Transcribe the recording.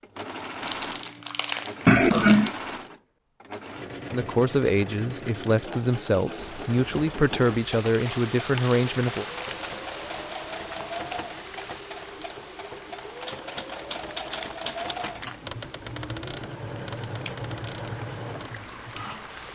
In the course of ages, if left to themselves, mutually perturb each other into a different arrangement of